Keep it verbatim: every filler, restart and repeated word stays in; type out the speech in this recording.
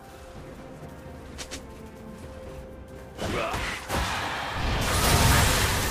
(no speech)